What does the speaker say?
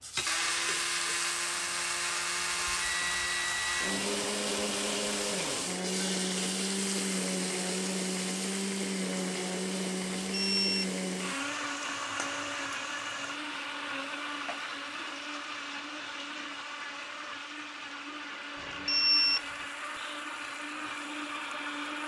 (no speech)